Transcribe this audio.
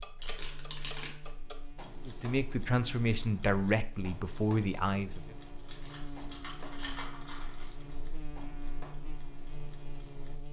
was to make the transformation directly before the eyes of him.